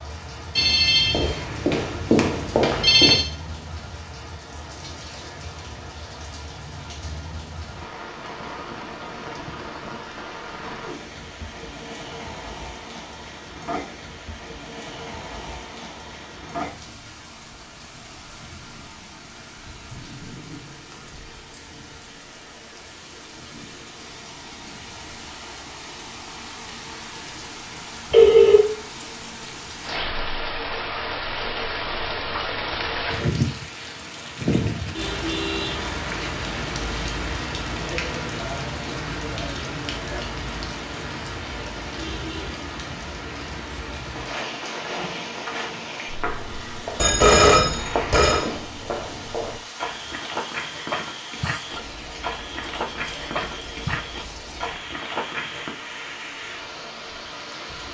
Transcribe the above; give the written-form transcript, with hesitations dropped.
(no speech)